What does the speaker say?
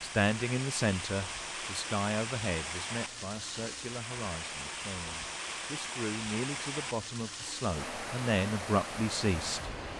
Standing in the centre, the sky overhead was met by a circular horizon of foam. This grew nearly to the bottom of the slope and then abruptly ceased.